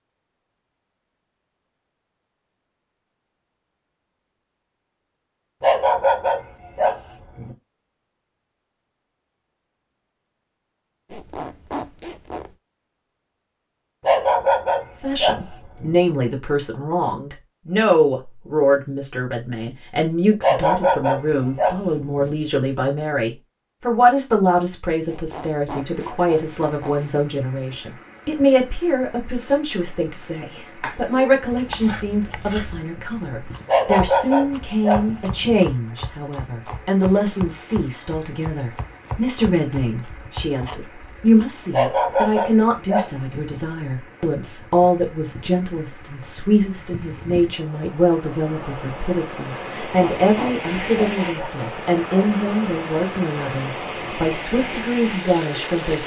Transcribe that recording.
Fashion, namely the person wronged. "No!" roared Mr. Redmain, and Mewks darted from the room, followed more leisurely by Mary. For what is the loudest praise of posterity to the quietest love of one's own generation? It may appear a presumptuous thing to say, but my recollection seemed of a finer colour. There soon came a change, however, and the lessons ceased altogether. "Mr. Redmain," she answered, "you must see that I cannot do so at your desire." All that was gentlest and sweetest in his nature might well develop with rapidity, and every accidental weakness, and in him there was no other, by swift degrees vanished from both